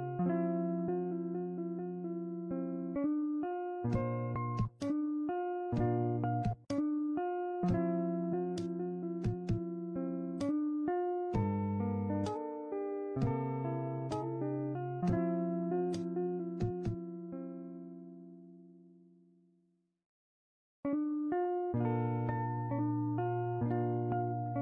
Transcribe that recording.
(no speech)